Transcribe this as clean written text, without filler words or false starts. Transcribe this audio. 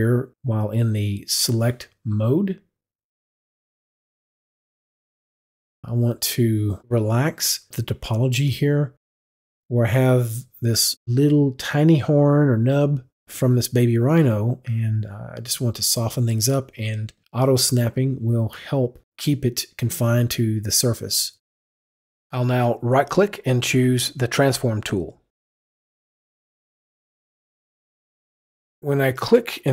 here while in the select mode. I want to relax the topology here, where I have this little tiny horn or nub from this baby rhino, and I just want to soften things up, and auto snapping will help keep it confined to the surface. I'll now right-click and choose the transform tool. When I click